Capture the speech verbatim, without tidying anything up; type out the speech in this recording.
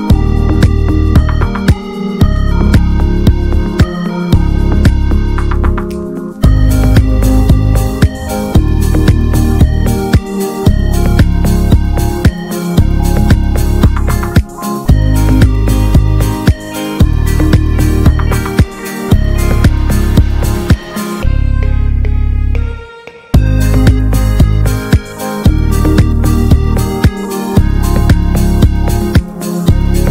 (no speech)